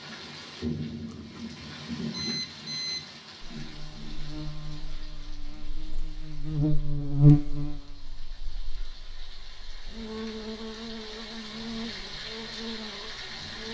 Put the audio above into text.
(no speech)